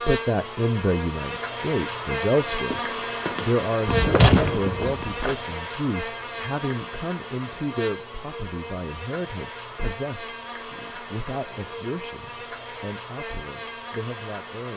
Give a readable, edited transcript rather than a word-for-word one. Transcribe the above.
put that in the United States and elsewhere, there are a number of wealthy persons who, having come into their property by inheritance, possess without exertion and opulence. They have not earned